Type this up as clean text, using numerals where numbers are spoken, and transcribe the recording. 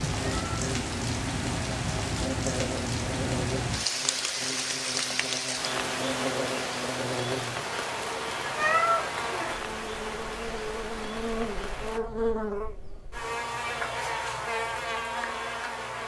(no speech)